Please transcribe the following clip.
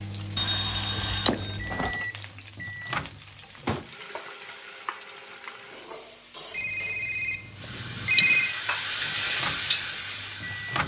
(no speech)